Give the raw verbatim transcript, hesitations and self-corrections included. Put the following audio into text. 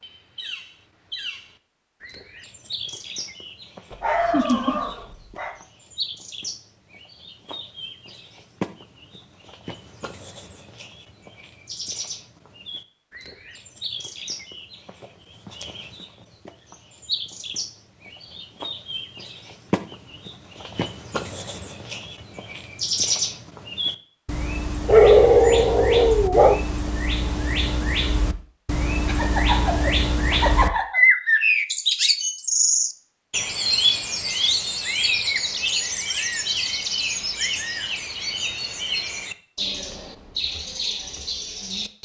(no speech)